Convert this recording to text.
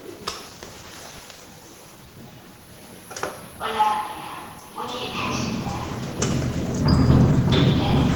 (no speech)